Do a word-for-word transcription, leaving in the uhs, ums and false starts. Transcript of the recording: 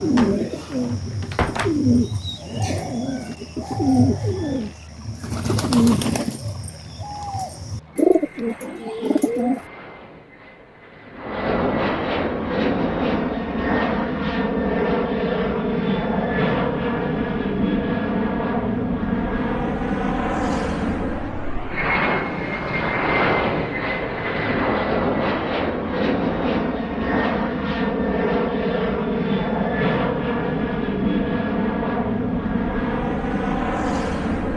(no speech)